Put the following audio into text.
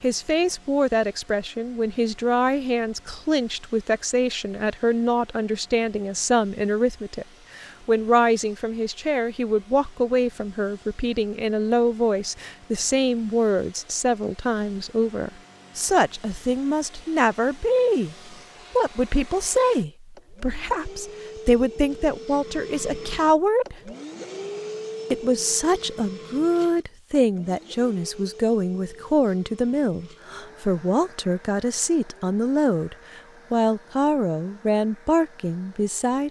His face wore that expression when his dry hands clenched with vexation at her not understanding a sum in arithmetic, when rising from his chair he would walk away from her, repeating in a low voice the same words several times over. "Such a thing must never be! What would people say? Perhaps they would think that Walter is a coward?" It was such a good thing that Jonas was going with corn to the mill, for Walter got a seat on the load, while Caro ran barking beside